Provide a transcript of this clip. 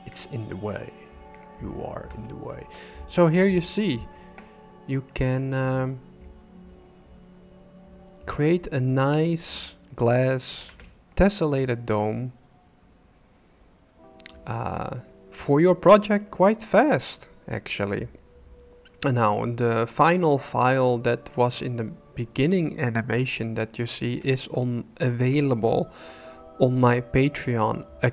It's in the way. You are in the way. So here you see, you can create a nice glass tessellated dome for your project quite fast, actually. And now the final file that was in the beginning animation that you see is available on my Patreon account.